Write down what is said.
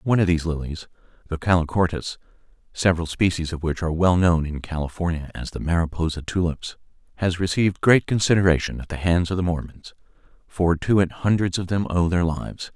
One of these lilies, the Calochortus, several species of which are well known in California as the Mariposa tulips, has received great consideration at the hands of the Mormons, for to it hundreds of them owe their lives.